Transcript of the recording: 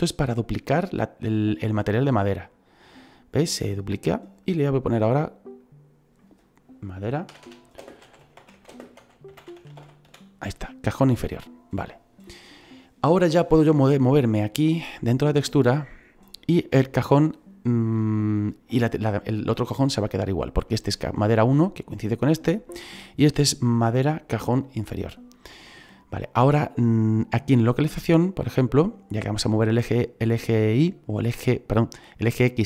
Esto es para duplicar el material de madera. ¿Veis? Se duplica y le voy a poner ahora madera. Ahí está, cajón inferior. Vale. Ahora ya puedo yo moverme aquí dentro de la textura y el cajón y el otro cajón se va a quedar igual, porque este es madera 1 que coincide con este y este es madera cajón inferior. Vale, ahora aquí en localización, por ejemplo, ya que vamos a mover el eje Y o el eje X